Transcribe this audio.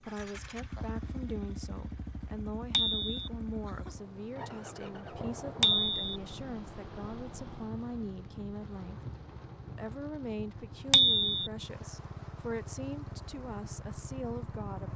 but I was kept back from doing so, and though I had a week or more of severe testing, peace of mind and the assurance that God would supply my need came at length. Ever remained peculiarly precious, for it seemed to us a seal of God